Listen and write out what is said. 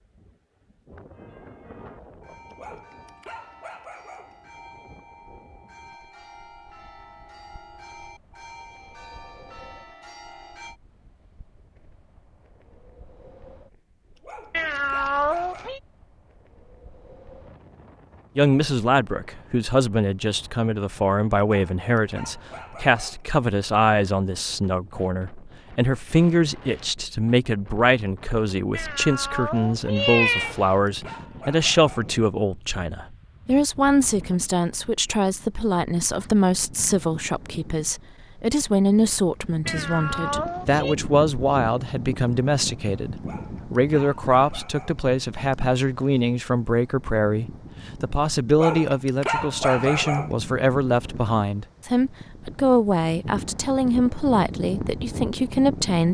Young Mrs. Ladbruk, whose husband had just come into the farm by way of inheritance, cast covetous eyes on this snug corner, and her fingers itched to make it bright and cozy with chintz curtains and bowls of flowers and a shelf or two of old china. There is one circumstance which tries the politeness of the most civil shopkeepers. It is when an assortment is wanted. That which was wild had become domesticated. Regular crops took the place of haphazard gleanings from brake or prairie. The possibility of electrical starvation was forever left behind. Tim would go away after telling him politely that you think you can obtain